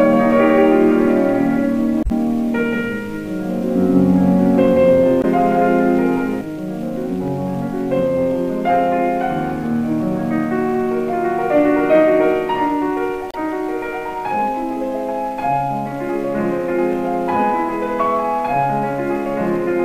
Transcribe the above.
(no speech)